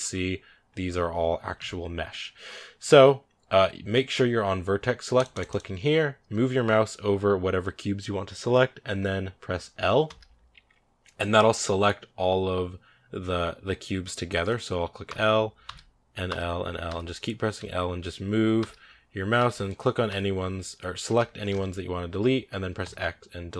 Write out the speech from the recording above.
see these are all actual mesh. So make sure you're on vertex select by clicking here, move your mouse over whatever cubes you want to select, and then press L, and that'll select all of the cubes together. So I'll click L and L and L and just keep pressing L and just move your mouse and click on anyone's, or select any ones that you want to delete, and then press X and delete.